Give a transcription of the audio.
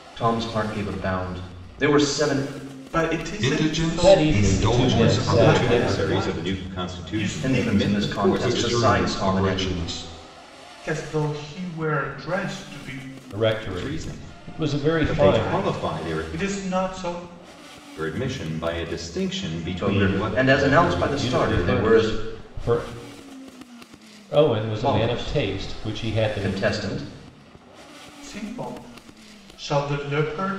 Tom's heart gave a bound. There were 7... Indigence, indulgence, adversaries of the new Constitution. Entrance in this contest besides Tom and Edgy. As though he were dressed to be... The rectory. It was a very fine... They qualify their... It is not so... For admission by a distinction between... And as announced by the starter, they were as... Owen was a man of taste, which he had the contestant. Simple. Shall the leopard